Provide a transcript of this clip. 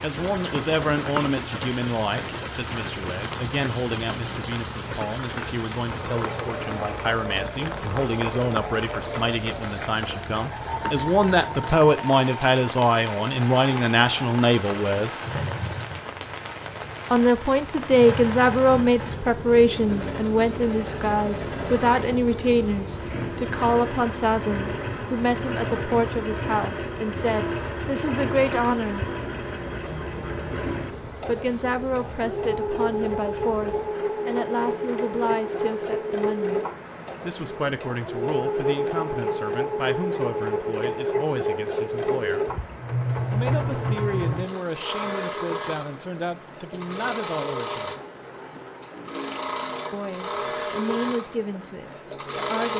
As one that was ever an ornament to human life, says Mr. Webb, again holding out Mr. Venus's palm as if he were going to tell his fortune by pyromancy, and holding his own up ready for smiting it when the time should come. As one that the poet might have had his eye on in writing the national naval words. On the appointed day, Gonzaburo made his preparations and went in disguise, without any retainers, to call upon Sazin, who met him at the porch of his house, and said, "This is a great honor." But Gonzaburo pressed it upon him by force, and at last he was obliged to accept the money. This was quite according to rule, for the incompetent servant, by whomsoever employed, is always against his employer. He made up a theory, and men were ashamed when it broke down and turned out to be not at all original. A name was given to it, Argus.